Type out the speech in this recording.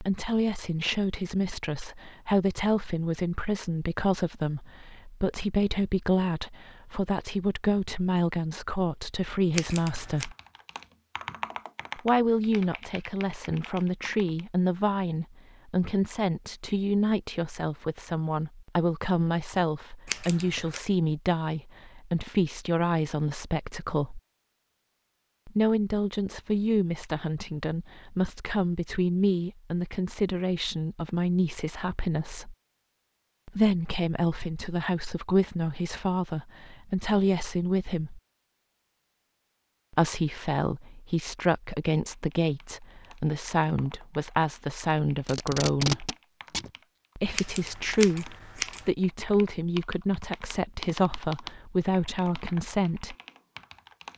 and Taliesin showed his mistress how that Elphin was in prison because of them, but he bade her be glad, for that he would go to Maelgan's court to free his master. Why will you not take a lesson from the tree and the vine, and consent to unite yourself with someone? I will come myself, and you shall see me die, and feast your eyes on the spectacle. No indulgence for you, Mr. Huntingdon, must come between me and the consideration of my niece's happiness. Then came Elphin to the house of Gwyddno his father, and Taliesin with him. As he fell, he struck against the gate, and the sound was as the sound of a groan. If it is true that you told him you could not accept his offer without our consent,